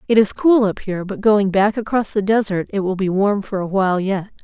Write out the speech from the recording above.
It is cool up here, but going back across the desert, it will be warm for a while yet.